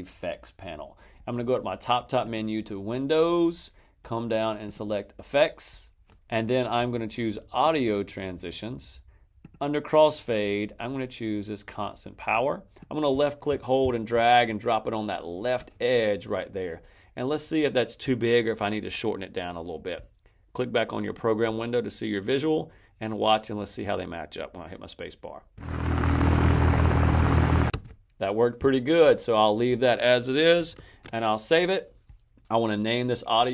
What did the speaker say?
effects panel. I'm going to go to my top menu to Windows, come down and select effects, and then I'm going to choose audio transitions. Under crossfade, I'm going to choose this constant power. I'm going to left click, hold, and drag and drop it on that left edge right there. And let's see if that's too big or if I need to shorten it down a little bit. Click back on your program window to see your visual and watch, and let's see how they match up when I hit my space bar. That worked pretty good, so I'll leave that as it is and I'll save it. I want to name this audio